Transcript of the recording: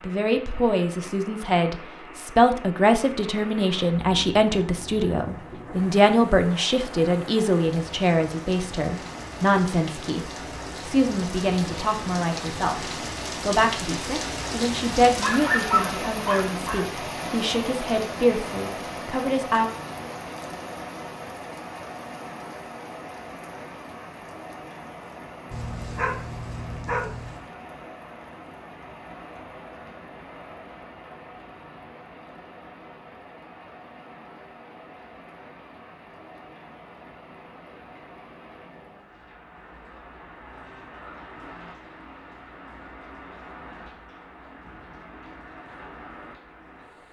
The very poise of Susan's head spelt aggressive determination as she entered the studio, and Daniel Burton shifted uneasily in his chair as he faced her. "Nonsense, Keith." Susan was beginning to talk more like herself. "Go back to B6?" And then she begged mutely for him to come forward and speak. He shook his head fiercely, covered his eyes.